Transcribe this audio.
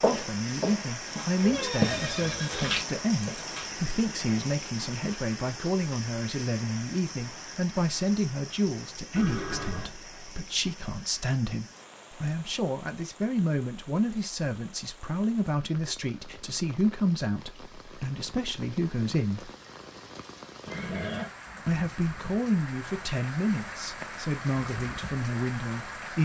Often in the evening I meet there a certain spinster M, who thinks he is making some headway by calling on her at 11 in the evening, and by sending her jewels to any extent; but she can't stand him. I am sure at this very moment one of his servants is prowling about in the street to see who comes out, and especially who goes in. "I have been calling you for 10 minutes," said Marguerite from her window, in